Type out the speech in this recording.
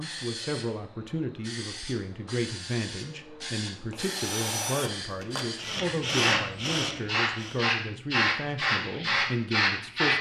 with several opportunities of appearing to great advantage, and in particular at a garden party which, although given by a minister, was regarded as really fashionable and gained its full